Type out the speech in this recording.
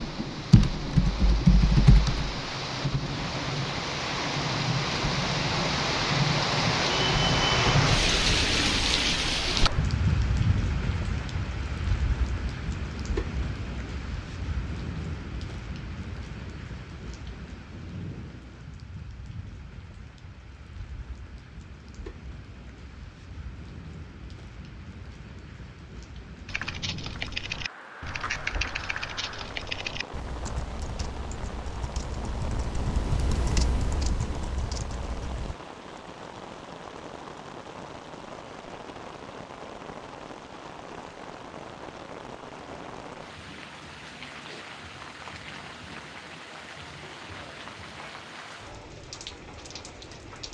(no speech)